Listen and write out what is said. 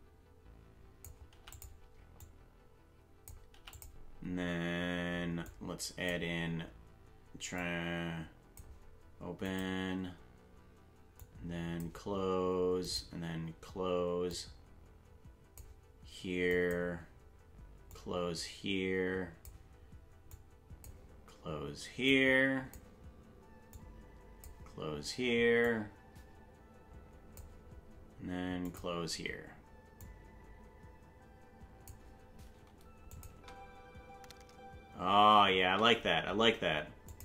And then let's add in, try open, and then close, and then close here, close here, close here, close here, and then close here. Oh yeah, I like that. I like that.